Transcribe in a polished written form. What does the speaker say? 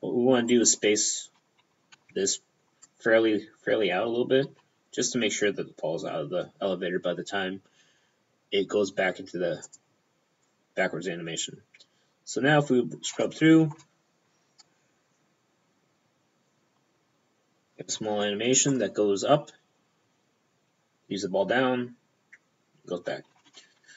what we want to do is space this fairly out a little bit, just to make sure that it falls out of the elevator by the time it goes back into the backwards animation. So now if we scrub through, a small animation that goes up, use the ball down, goes back.